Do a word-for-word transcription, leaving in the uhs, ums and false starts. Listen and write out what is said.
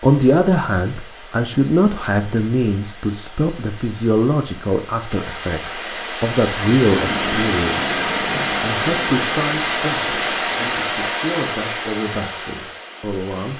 On the other hand, I should not have the means to stop the physiological after-effects of that real experience. I have to side up and to secure that over battery. For one,